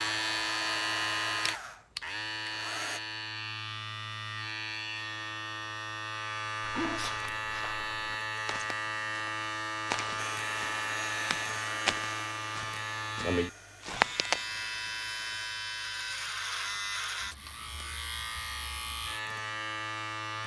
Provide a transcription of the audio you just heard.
(no speech)